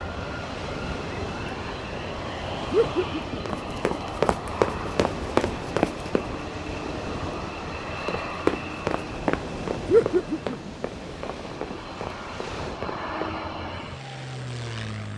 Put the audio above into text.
(no speech)